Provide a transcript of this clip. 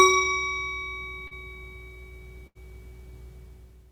(no speech)